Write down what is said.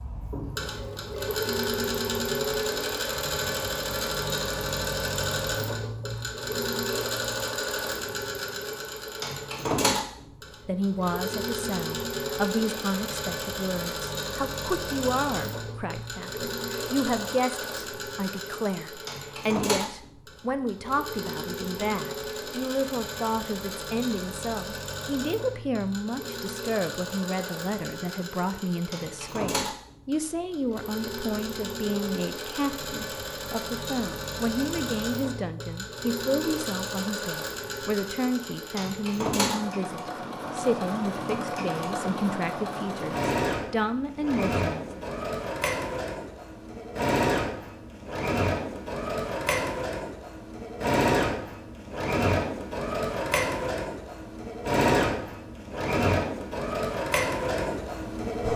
Then he was at the sound of these unexpected words. "How quick you are!" cried Catherine. "You have guessed it, I declare. And yet, when we talked about it in bed, you little thought of its ending so." He did appear much disturbed when he read the letter that had brought me into this scrape. "You say you were on the point of being made captain of the firm." When he regained his dungeon, he threw himself on his bed, where the turnkey found him in the evening visit, sitting with fixed gaze and contracted features, dumb and motionless.